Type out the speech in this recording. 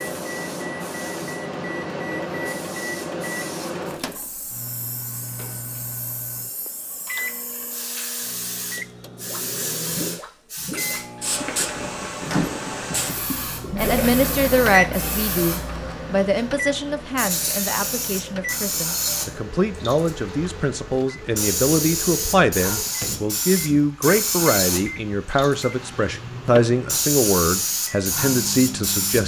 And administer the rite as we do, by the imposition of hands and the application of chrism. The complete knowledge of these principles and the ability to apply them will give you great variety in your powers of expression. Emphasizing a single word has a tendency to suggest